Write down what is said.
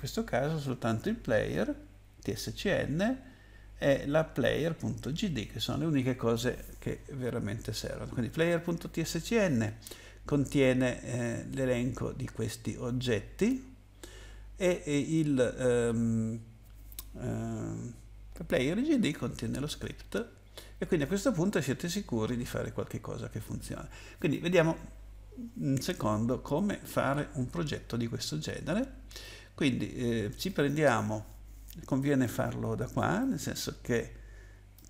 questo caso soltanto il player, tscn, e la player.gd, che sono le uniche cose che veramente servono. Quindi player.tscn contiene l'elenco di questi oggetti e il player.gd contiene lo script, e quindi a questo punto siete sicuri di fare qualche cosa che funziona. Quindi vediamo un secondo come fare un progetto di questo genere. Quindi ci prendiamo, conviene farlo da qua, nel senso che